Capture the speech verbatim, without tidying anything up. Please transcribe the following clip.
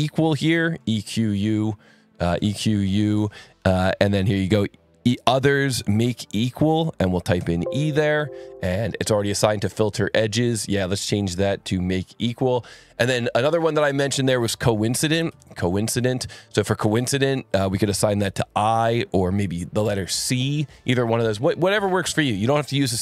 equal here, E Q U, uh, E Q U, uh, and then here you go, E others make equal, and we'll type in E there, and it's already assigned to filter edges. Yeah, let's change that to make equal. And then another one that I mentioned there was coincident, coincident. So for coincident, uh, we could assign that to I or maybe the letter C, either one of those, wh whatever works for you. You don't have to use the